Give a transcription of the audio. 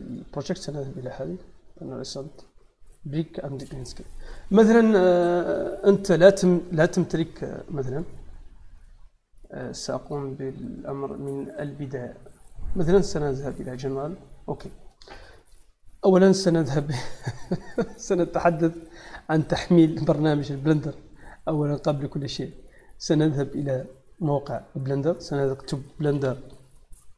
بروجيكت سنة إلى هذه أنا رسلت بيك أند جرينسكي. مثلا أنت لا تمتلك مثلا سأقوم بالأمر من البداية. مثلا سنذهب إلى جمال. أوكي، أولا سنتحدث عن تحميل برنامج البلندر. أولا قبل كل شيء سنذهب إلى موقع بلندر، سنكتب بلندر